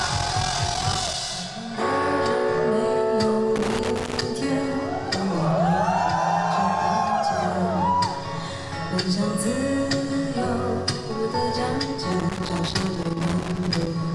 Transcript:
(no speech)